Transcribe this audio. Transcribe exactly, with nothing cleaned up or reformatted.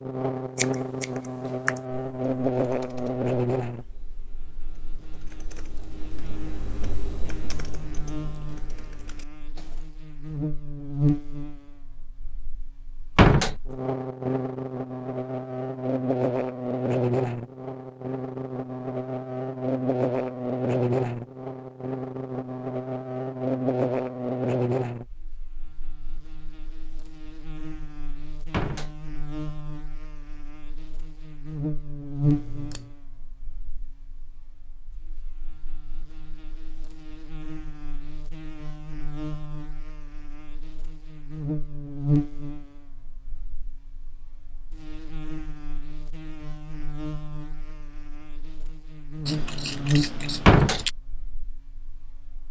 (no speech)